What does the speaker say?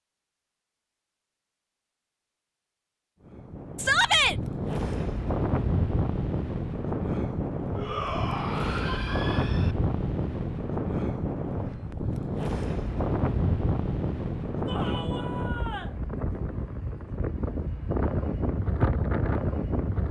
Stop it!